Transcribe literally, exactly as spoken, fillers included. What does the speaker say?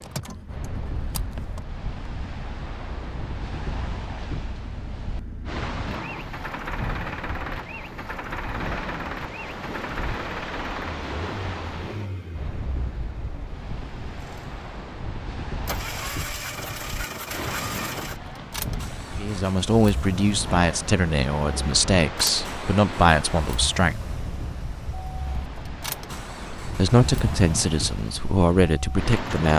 Is almost always produced by its tyranny or its mistakes, but not by its want of strength. Is not to contain citizens who are ready to protect the land